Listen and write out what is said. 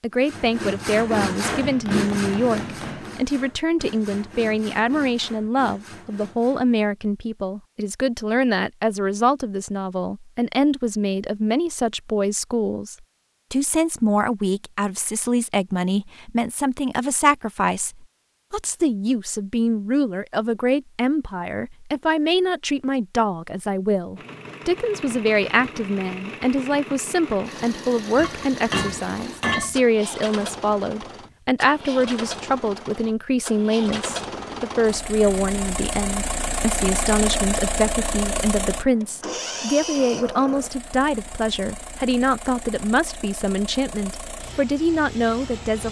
A great banquet of farewell was given to him in New York, and he returned to England bearing the admiration and love of the whole American people. It is good to learn that, as a result of this novel, an end was made of many such boys' schools. 2 cents more a week out of Cicely's egg money meant something of a sacrifice. What's the use of being ruler of a great empire if I may not treat my dog as I will? Dickens was a very active man, and his life was simple and full of work and exercise. A serious illness followed, and afterward he was troubled with an increasing lameness, the first real warning of the end. As the astonishment of Bécafigue and of the prince, Déruchette would almost have died of pleasure had he not thought that it must be some enchantment, for did he not know that Désirée